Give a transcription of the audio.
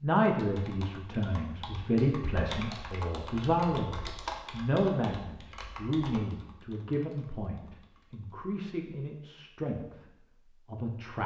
Neither of these returns was very pleasant or desirable. No magnet drew me to a given point, increasing in its strength of attraction.